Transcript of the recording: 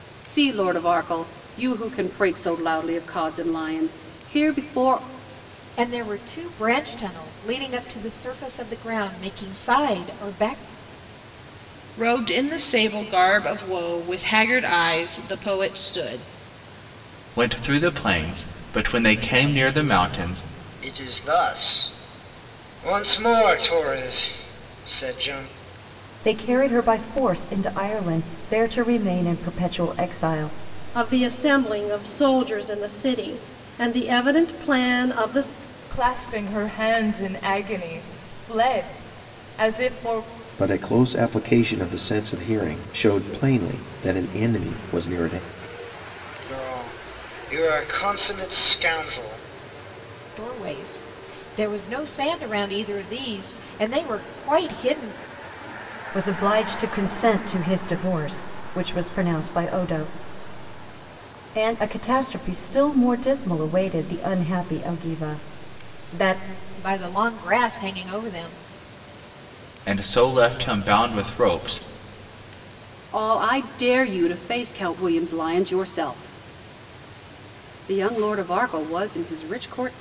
See, Lord of Arkle, you who can prate so loudly of cods and lions, here before... And there were 2 branch tunnels leading up to the surface of the ground, making side or back... Robed in the sable garb of woe, with haggard eyes, the poet stood. Went through the plains, but when they came near the mountains... It is thus. Once more, Torres, said Jum. They carried her by force into Ireland, there to remain in perpetual exile. Of the assembling of soldiers in the city, and the evident plan of the... Clasping her hands in agony, fled, as if for... But a close application of the sense of hearing showed plainly that an enemy was near at hand. Girl, you are a consummate scoundrel. Doorways. There was no sand around either of these, and they were quite hidden. Was obliged to consent to his divorce, which was pronounced by Odo. And a catastrophe still more dismal awaited the unhappy Ogiva. That, by the long grass hanging over them. And so left him bound with ropes. All I dare you to face Count William's lions yourself. The young Lord of Arkle was in his rich court